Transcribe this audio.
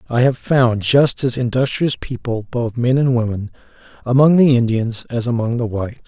I have found just as industrious people, both men and women, among the Indians as among the whites.